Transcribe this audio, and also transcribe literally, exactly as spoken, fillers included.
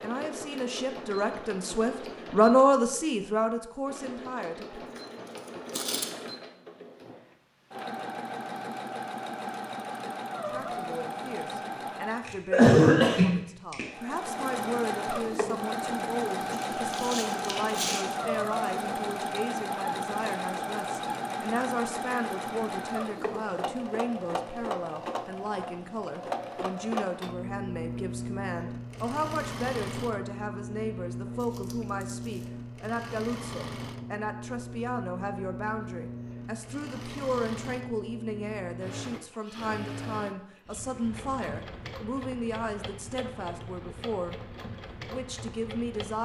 And I have seen a ship direct and swift run o'er the sea throughout its course entire. Tractable and fierce, and after bearing on its top. Perhaps my word appears somewhat too bold, postponing the delight of those fair eyes into which gazing my desire has rest. And as our span was toward a tender cloud, two rainbows parallel and like in color, when Juno to her handmaid gives command. Oh, how much better 'twere to have as neighbors the folk of whom I speak, and at Galuzzo, and at Trespiano have your boundary. As through the pure and tranquil evening air there shoots from time to time a sudden fire, moving the eyes that steadfast were before, which to give me desire